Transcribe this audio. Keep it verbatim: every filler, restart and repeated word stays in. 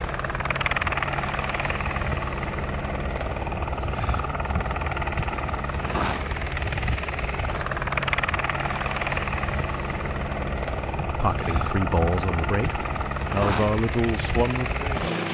Pocketing three balls on the break. How's our little squad?